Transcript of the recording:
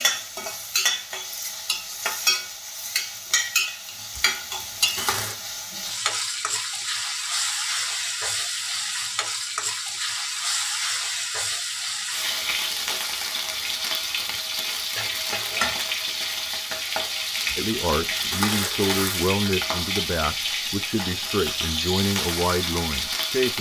The art, leading shoulders well knit into the back, which should be straight and joining a wide loin.